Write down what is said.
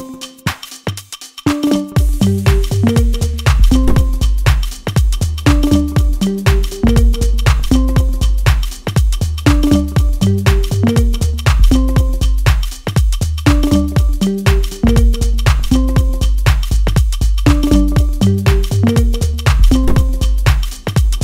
(no speech)